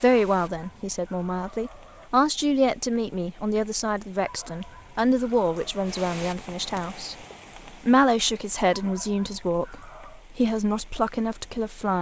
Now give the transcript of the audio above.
"Very well, then," he said more mildly. "Ask Juliet to meet me on the other side of the Rexton, under the wall which runs round the unfinished house." Mallow shook his head and resumed his walk. "He has not pluck enough to kill a fly.